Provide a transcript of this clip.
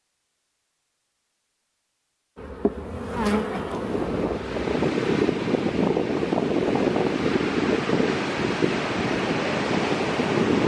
(no speech)